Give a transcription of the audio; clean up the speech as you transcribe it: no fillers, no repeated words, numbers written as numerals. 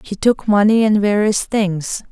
He took money and various things.